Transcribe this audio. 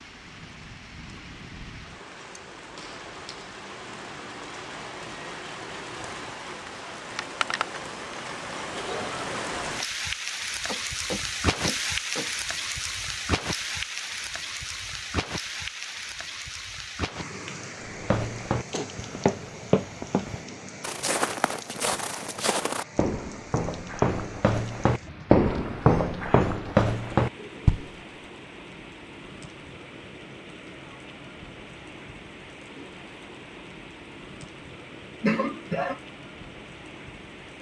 (no speech)